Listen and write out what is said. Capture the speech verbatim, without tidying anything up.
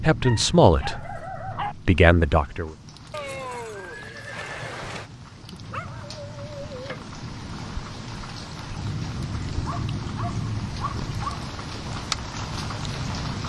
Captain Smollett, began the doctor.